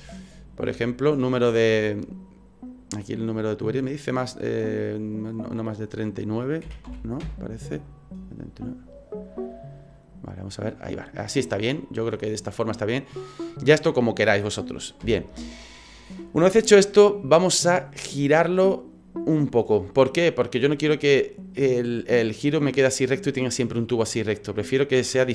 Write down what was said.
Por ejemplo, número de... Aquí el número de tuberías me dice más... no más de 39, ¿no? Parece... 39. Vale, vamos a ver. Ahí va. Así está bien. Yo creo que de esta forma está bien. Ya esto como queráis vosotros. Bien. Una vez hecho esto, vamos a girarlo un poco. ¿Por qué? Porque yo no quiero que el giro me quede así recto y tenga siempre un tubo así recto. Prefiero que sea